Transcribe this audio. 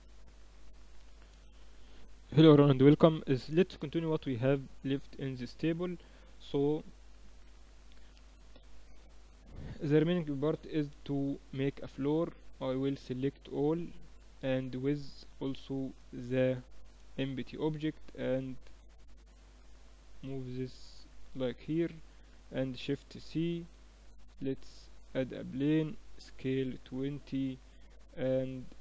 Hello everyone and welcome. Let's continue what we have left in this table. So the remaining part is to make a floor. I will select all and with also the empty object and move this like here and shift C. Let's add a plane, scale 20 and